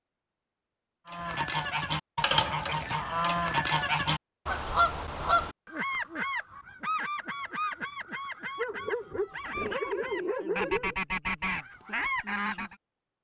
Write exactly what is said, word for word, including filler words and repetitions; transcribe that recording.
(no speech)